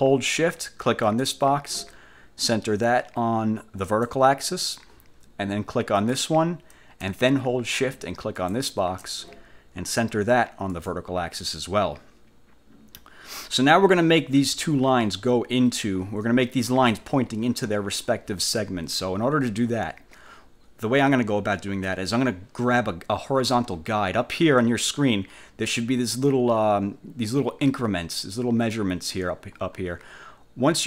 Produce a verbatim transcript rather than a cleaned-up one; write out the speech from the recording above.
hold shift, click on this box, center that on the vertical axis, and then click on this one, and then hold shift and click on this box and center that on the vertical axis as well. So now we're going to make these two lines go into, we're going to make these lines pointing into their respective segments. So in order to do that, the way I'm going to go about doing that is I'm going to grab a, a horizontal guide. Up here on your screen, there should be this little, um, these little increments, these little measurements here up, up here. Once